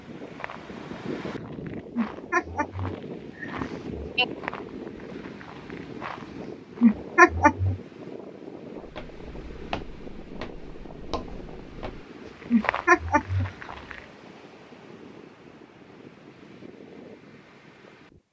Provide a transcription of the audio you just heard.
(no speech)